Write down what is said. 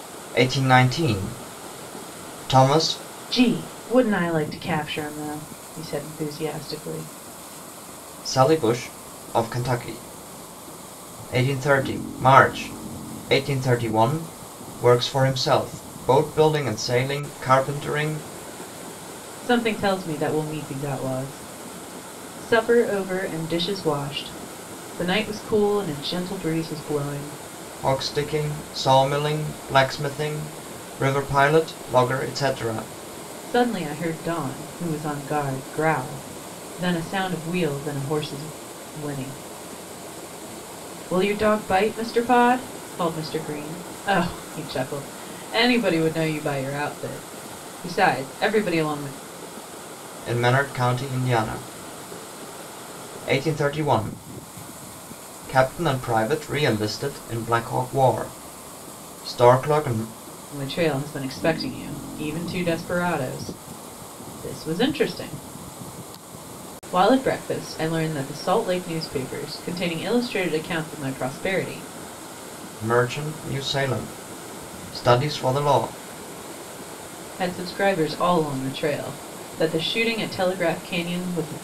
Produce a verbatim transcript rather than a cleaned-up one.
eighteen nineteen. Thomas? Gee, wouldn't I like to capture him, though, he said enthusiastically. Sally Bush of Kentucky. eighteen thirty. March. eighteen thirty-one. Works for himself. Boat building and sailing, carpentering. Something tells me that we'll meet these outlaws. Supper over and dishes washed. The night was cool and a gentle breeze was blowing. Hog sticking, sawmilling, blacksmithing, river pilot, logger, et cetera. Suddenly I heard Don, who was on guard, growl, then a sound of wheels and a horse's whinny. "Will your dog bite, Mister Pod?" called Mister Green. "Oh," he chuckled, "anybody would know you by your outfit. Besides, everybody along with..." In Menard County, Indiana. eighteen thirty-one. Captain and private re-enlisted in Black Hawk War. Star clerk and... The trail has been expecting you, even two desperados. This was interesting. While at breakfast, I learned that the Salt Lake newspapers, containing illustrated accounts of my prosperity. Merchant, New Salem. Studies for the law. Had subscribers all along the trail. That the shooting at Telegraph Canyon was